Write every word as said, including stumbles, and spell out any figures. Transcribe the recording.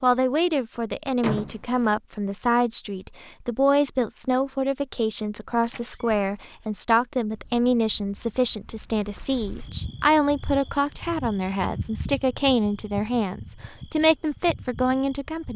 While they waited for the enemy to come up from the side street, the boys built snow fortifications across the square and stocked them with ammunition sufficient to stand a siege. I only put a cocked hat on their heads and stick a cane into their hands, to make them fit for going into company.